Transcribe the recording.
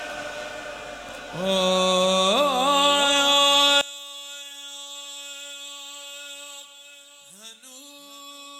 (no speech)